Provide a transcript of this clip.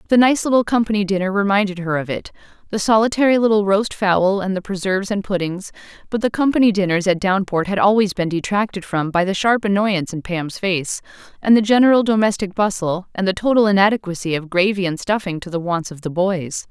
The nice little company dinner reminded her of it. The solitary little roast fowl and the preserves and puddings, but the company dinners at Downport had always been detracted from by the sharp annoyance in Pam's face, and the general domestic bustle, and the total inadequacy of gravy and stuffing to the wants of the boys.